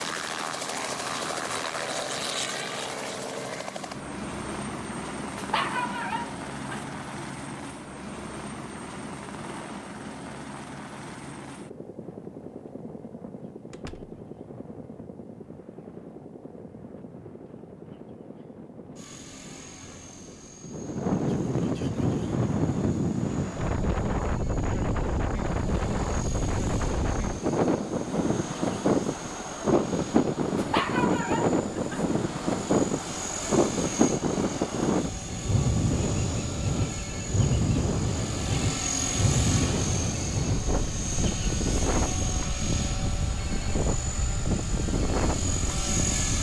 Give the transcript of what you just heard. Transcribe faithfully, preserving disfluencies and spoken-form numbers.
(no speech)